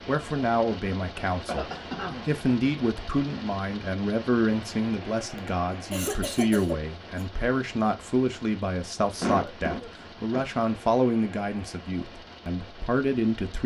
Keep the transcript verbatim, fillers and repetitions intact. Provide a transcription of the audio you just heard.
Wherefore now obey my counsel. If indeed with prudent mind and reverencing the blessed gods ye pursue your way, and perish not foolishly by a self-sought death, or rush on following the guidance of youth, and parted into three